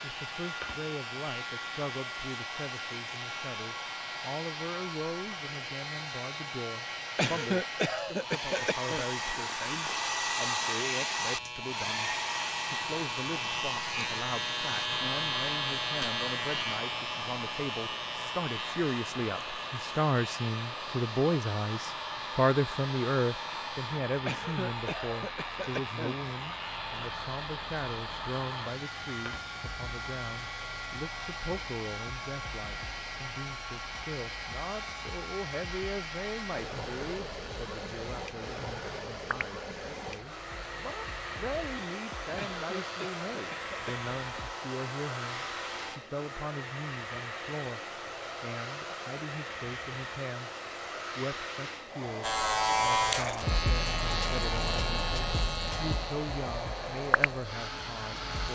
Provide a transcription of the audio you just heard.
With the first ray of light that struggled through the crevices in the shutters, Oliver arose and again unbarred the door. Thunder, think about the solitary purslane and say what next to be done. He closed the lid of the box with a loud crack, and, laying his hand on a bread knife which was on the table, started furiously up. The stars seemed, to the boy's eyes, farther from the earth than he had ever seen them before. There was no wind, and the somber shadows thrown by the trees upon the ground looked sepulchral and deathlike. Undine stood still. "Not so heavy as they might be," said the Jew, after listening to some time carefully, "but very neat and nicely made." When none could see or hear him, he fell upon his knees on the floor, and, hiding his face in his hands, wept such tears as some that then considered a lamentation, he so young may ever have cause for.